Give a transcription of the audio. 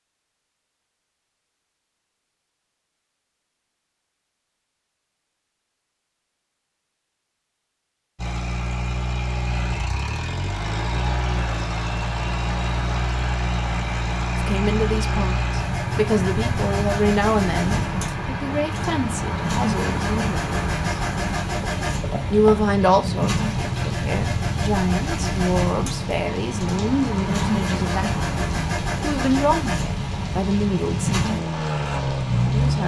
Came into these parts because the people every now and then take a great fancy to puzzles and mysteries. You will find all sorts of people here: giants, dwarves, fairies, gnomes, and personages of that kind, who have been drawn here by the mingled scenery.